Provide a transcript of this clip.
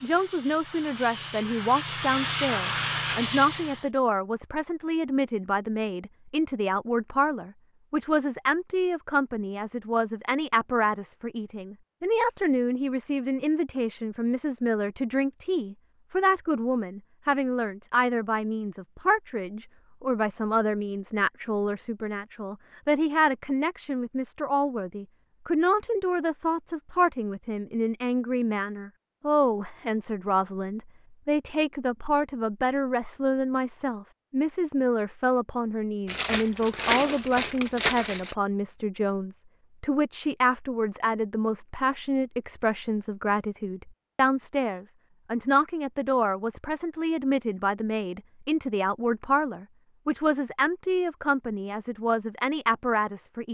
Jones was no sooner dressed than he walked downstairs, and knocking at the door was presently admitted by the maid into the outward parlour, which was as empty of company as it was of any apparatus for eating. In the afternoon he received an invitation from Mrs. Miller to drink tea, for that good woman, having learnt, either by means of Partridge, or by some other means natural or supernatural, that he had a connection with Mr. Allworthy, could not endure the thoughts of parting with him in an angry manner. "Oh," answered Rosalind, "they take the part of a better wrestler than myself." Mrs. Miller fell upon her knees and invoked all the blessings of heaven upon Mr. Jones, to which she afterwards added the most passionate expressions of gratitude. Downstairs, and knocking at the door, was presently admitted by the maid into the outward parlour, which was as empty of company as it was of any apparatus for